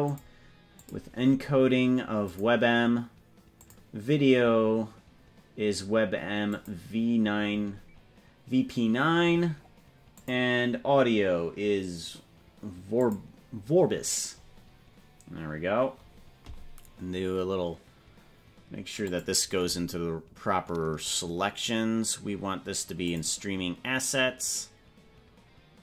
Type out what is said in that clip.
with encoding of WebM. Video is WebM VP9, and audio is Vorbis. There we go. And do a little, make sure that this goes into the proper selections. We want this to be in streaming assets.